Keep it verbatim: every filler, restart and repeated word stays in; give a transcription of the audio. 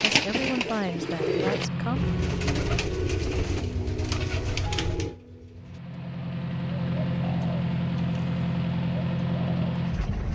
As everyone finds that rats come...